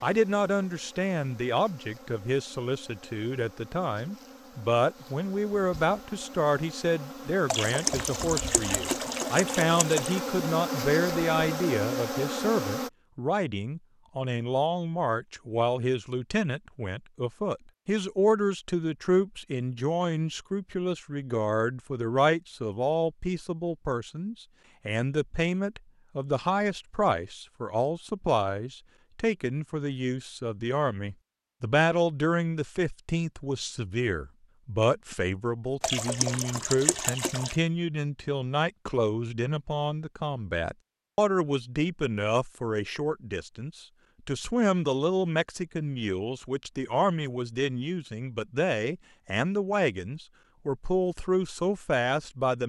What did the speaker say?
I did not understand the object of his solicitude at the time, but when we were about to start, he said, "There, Grant, is a horse for you." I found that he could not bear the idea of his servant riding on a long march while his lieutenant went afoot. His orders to the troops enjoined scrupulous regard for the rights of all peaceable persons, and the payment of the highest price for all supplies taken for the use of the army. The battle during the 15th was severe, but favorable to the Union troops, and continued until night closed in upon the combat. Water was deep enough for a short distance to swim the little Mexican mules which the army was then using, but they and the wagons were pulled through so fast by the